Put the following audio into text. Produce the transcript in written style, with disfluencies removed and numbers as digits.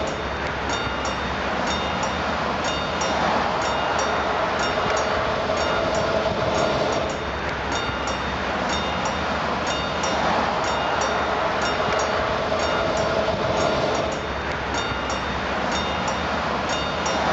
(no speech)